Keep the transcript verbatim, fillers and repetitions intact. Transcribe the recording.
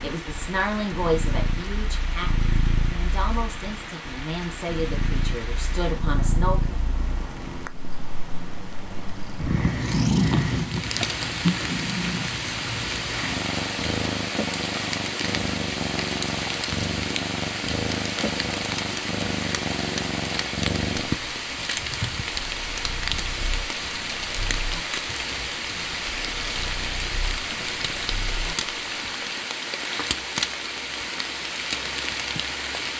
It was the snarling voice of a huge cat, and almost instantly Nan sighted the creature, which stood upon a snow